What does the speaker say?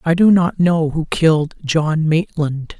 I do not know who killed John Maitland.